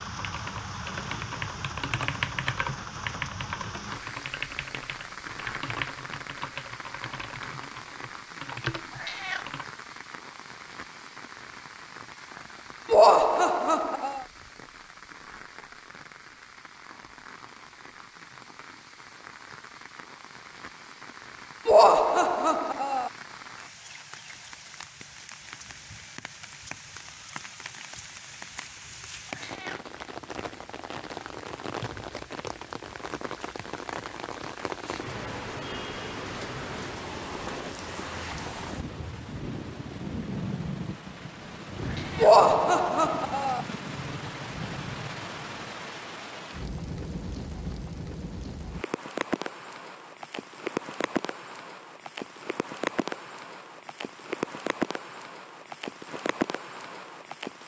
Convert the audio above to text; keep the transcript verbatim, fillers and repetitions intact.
(no speech)